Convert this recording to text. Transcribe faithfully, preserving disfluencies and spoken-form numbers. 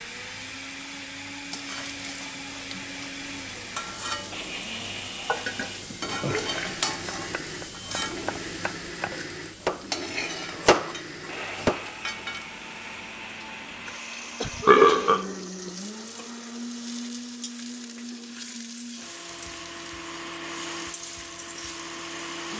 (no speech)